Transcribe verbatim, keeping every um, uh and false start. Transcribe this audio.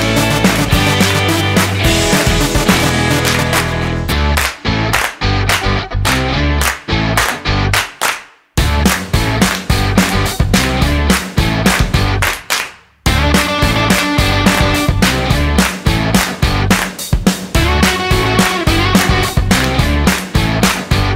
(no speech)